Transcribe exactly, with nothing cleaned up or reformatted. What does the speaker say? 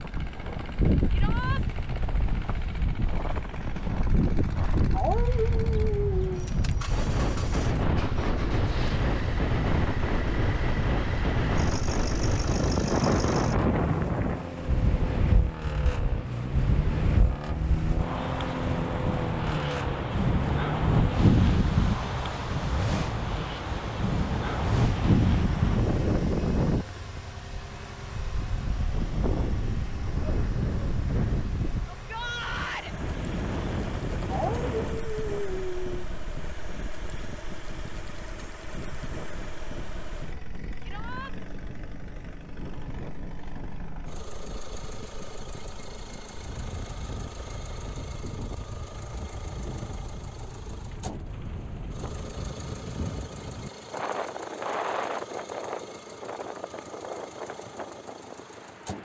Get off! Oh.